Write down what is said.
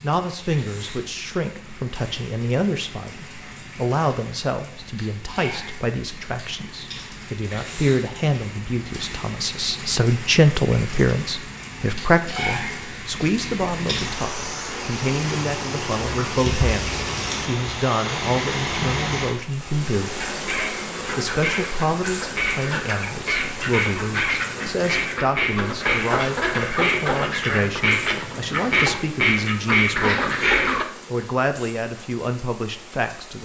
Novice fingers would shrink from touching any other spider, allow themselves to be enticed by these attractions. They do not fear to handle the beauteous Thomisus, so gentle in appearance. If practicable, squeeze the bottom of the tuft, containing the neck of the funnel, with both hands. He has done all that maternal devotion can do. The special providence of tiny animals will be released. Says documents derived from personal observation. I should like to speak of these ingenious workers. I would gladly add a few unpublished facts to